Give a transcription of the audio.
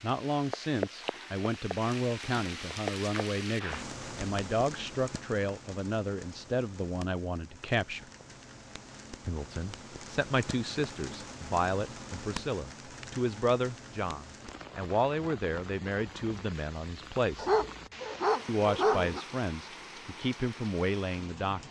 Not long since, I went to Barnwell County to hunt a runaway nigger, and my dog struck trail of another instead of the one I wanted to capture. Pendleton sent my 2 sisters, Violet and Priscilla, to his brother, John, and while they were there, they married 2 of the men on his place. He was watched by his friends to keep him from waylaying the doctor.